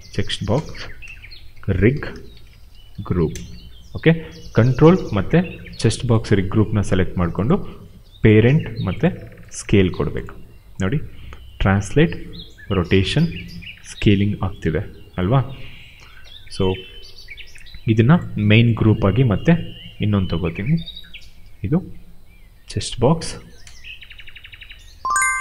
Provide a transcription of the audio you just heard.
Text box ರಿಗ್ group. Okay, control ಮತ್ತು chest box ರಿಗ್ ಗ್ರೂಪ್ನ select ಮಾಡಿಕೊಂಡು ಪೇರೆಂಟ್ ಮತ್ತು ಸ್ಕೇಲ್ ಕೊಡಬೇಕು. ನೋಡಿ, ಟ್ರಾನ್ಸ್ಲೇಟ್, ರೊಟೇಷನ್, ಸ್ಕೇಲಿಂಗ್ ಆಗ್ತಿದೆ ಅಲ್ವಾ. ಸೊ ಇದನ್ನು ಮೇನ್ ಗ್ರೂಪಾಗಿ ಮತ್ತೆ ಇನ್ನೊಂದು ತಗೋತೀನಿ. ಇದು ಚೆಸ್ಟ್ ಬಾಕ್ಸ್